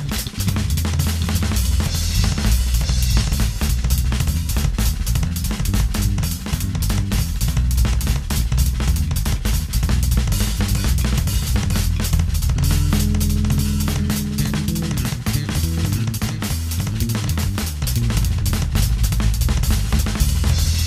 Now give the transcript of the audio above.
(no speech)